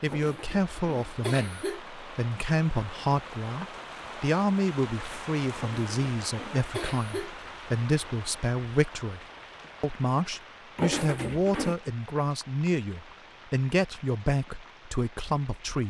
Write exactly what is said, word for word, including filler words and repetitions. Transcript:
If you are careful of your men, then camp on hard ground. The army will be free from disease of every kind, and this will spell victory. Old march, you should have water and grass near you, and get your back to a clump of trees.